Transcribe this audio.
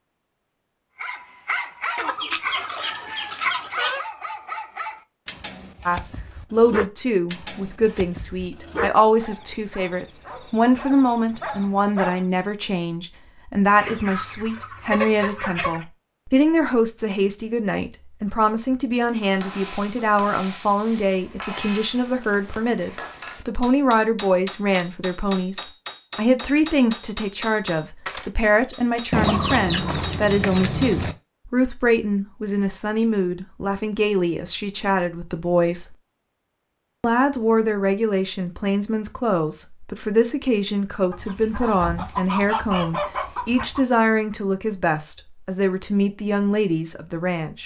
Loaded too, with good things to eat. I always have two favorites, one for the moment and one that I never change, and that is my sweet Henrietta Temple. Bidding their hosts a hasty good night, and promising to be on hand at the appointed hour on the following day if the condition of the herd permitted, the Pony Rider boys ran for their ponies. I had 3 things to take charge of, the parrot and my charming friend, that is only 2. Ruth Brayton was in a sunny mood, laughing gaily as she chatted with the boys. The lads wore their regulation plainsmen's clothes, but for this occasion coats had been put on and hair combed, each desiring to look his best, as they were to meet the young ladies of the ranch.